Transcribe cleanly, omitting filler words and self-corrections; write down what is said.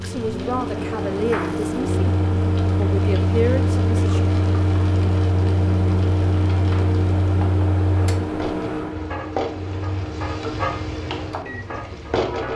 Jackson was rather cavalier in dismissing him, or with the appearance of position.